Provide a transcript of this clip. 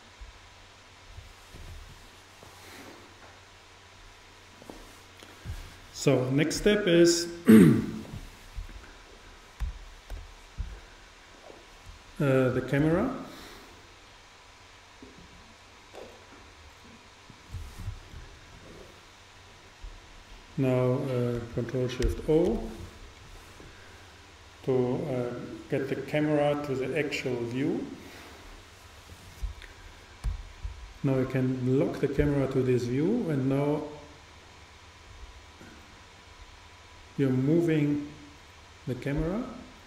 So next step is the camera. Now Ctrl-Shift-O to get the camera to the actual view. Now we can lock the camera to this view, and now you're moving the camera